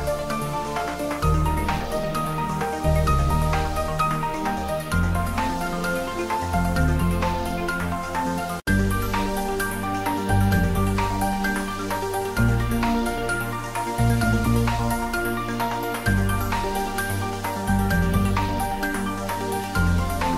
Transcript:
(no speech)